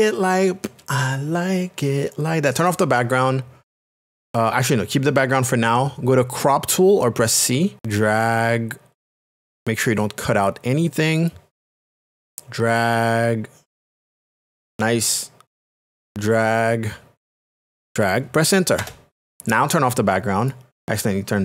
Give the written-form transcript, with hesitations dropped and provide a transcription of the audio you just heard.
I like it like that. Turn off the background. Actually, no, keep the background for now. Go to crop tool or press C. Drag. Make sure you don't cut out anything. Drag. Nice. Drag. Drag. Press enter. Now turn off the background. Accidentally turn